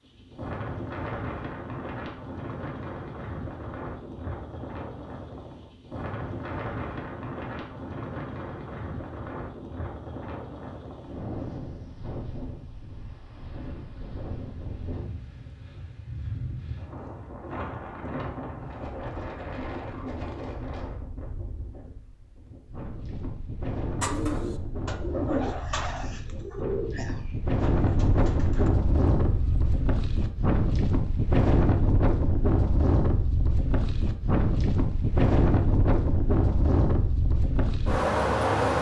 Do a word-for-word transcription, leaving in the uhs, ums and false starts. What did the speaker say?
(no speech)